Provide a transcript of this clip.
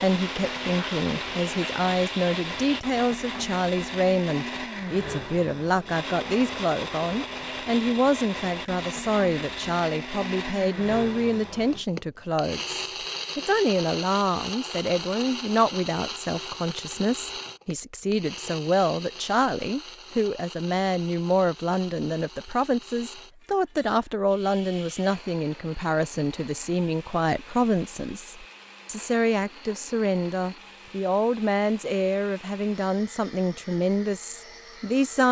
And he kept thinking, as his eyes noted details of Charlie's raiment, "It's a bit of luck I've got these clothes on." And he was in fact rather sorry that Charlie probably paid no real attention to clothes. "It's only an alarm," said Edwin, not without self-consciousness. He succeeded so well that Charlie, who as a man knew more of London than of the provinces, thought that after all London was nothing in comparison to the seeming quiet provinces. Necessary act of surrender, the old man's air of having done something tremendous, these